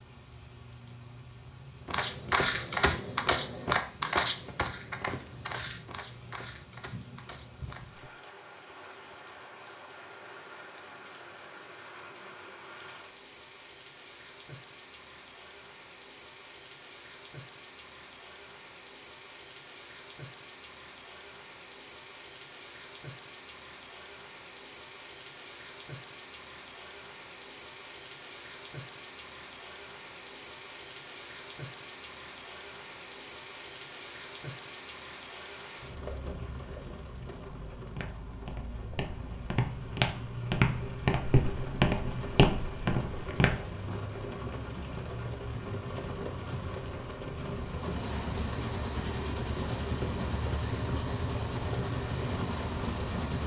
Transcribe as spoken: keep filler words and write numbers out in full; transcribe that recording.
(no speech)